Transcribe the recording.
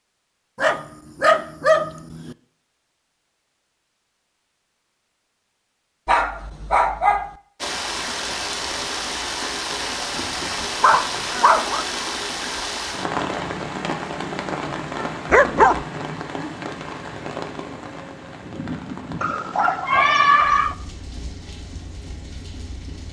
(no speech)